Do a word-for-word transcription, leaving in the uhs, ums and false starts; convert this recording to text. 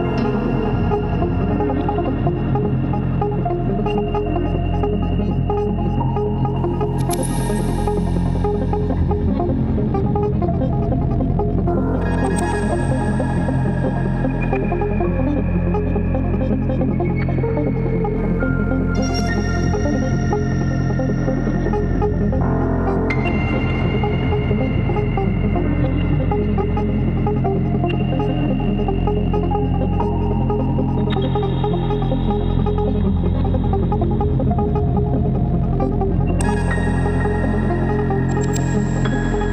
(no speech)